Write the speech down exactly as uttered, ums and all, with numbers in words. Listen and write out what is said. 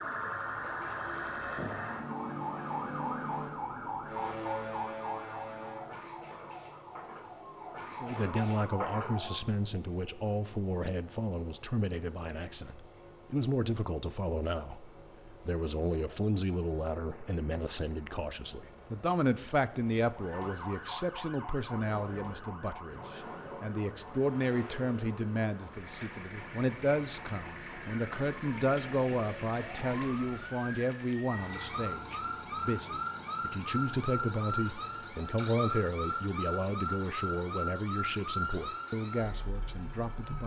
The deadlock of awkward suspense into which all four had fallen was terminated by an accident. It was more difficult to follow now. There was only a flimsy little ladder, and the men ascended cautiously. The dominant fact in the uproar was the exceptional personality of Mister Butteridge, and the extraordinary terms he demanded for the secret of it. When it does come, when the curtain does go up, I tell you, you'll find everyone on the stage busy. If you choose to take the bounty, then come voluntarily. You'll be allowed to go ashore whenever your ship's in port. Little gasworks and dropped it to